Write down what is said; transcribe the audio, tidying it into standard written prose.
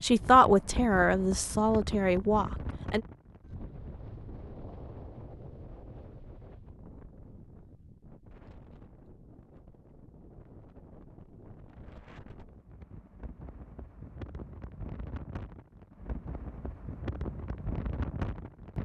She thought with terror of this solitary walk, and